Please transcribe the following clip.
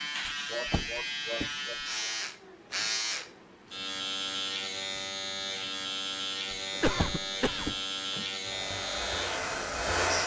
(no speech)